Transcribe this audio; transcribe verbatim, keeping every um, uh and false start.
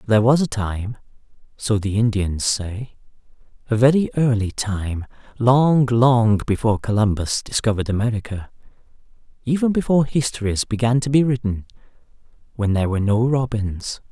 There was a time, so the Indians say, a very early time, long, long before Columbus discovered America, even before histories began to be written, when there were no robins,